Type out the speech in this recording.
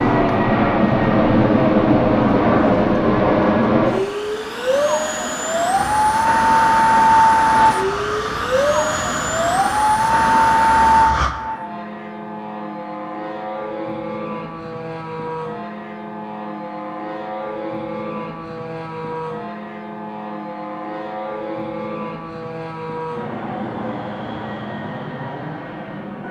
(no speech)